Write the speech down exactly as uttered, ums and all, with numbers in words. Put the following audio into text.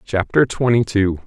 Chapter twenty-two.